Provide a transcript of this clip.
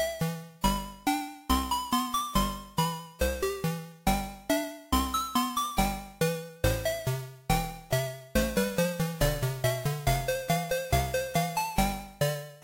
(no speech)